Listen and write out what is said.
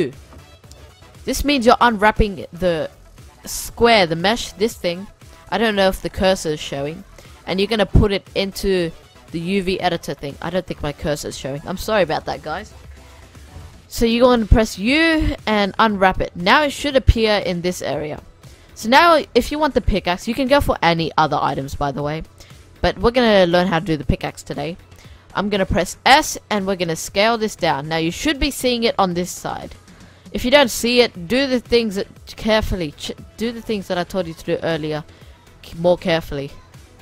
This means you're unwrapping the square, the mesh, this thing. I don't know if the cursor is showing. And you're gonna put it into the UV editor thing. I don't think my cursor is showing. I'm sorry about that, guys. So you're going to press U and unwrap it. Now it should appear in this area. So now if you want the pickaxe, you can go for any other items, by the way. But we're going to learn how to do the pickaxe today. I'm going to press S and we're going to scale this down. Now you should be seeing it on this side. If you don't see it, do the things that carefully. Do the things that I told you to do earlier more carefully.